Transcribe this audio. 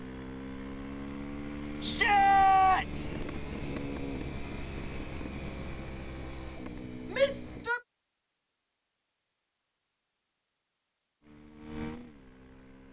Shit! Mr.